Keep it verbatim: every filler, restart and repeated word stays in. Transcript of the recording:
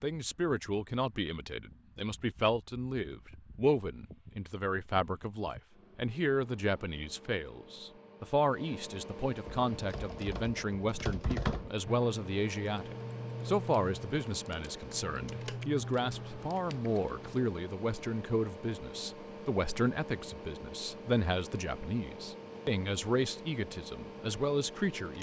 Things spiritual cannot be imitated. They must be felt and lived, woven into the very fabric of life. And here the Japanese fails. The Far East is the point of contact of the adventuring Western people, as well as of the Asiatic. So far as the businessman is concerned, he has grasped far more clearly the Western code of business, the Western ethics of business, than has the Japanese. As race egotism, as well as creature